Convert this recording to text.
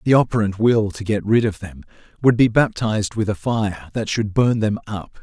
the operant will to get rid of them would be baptized with a fire that should burn them up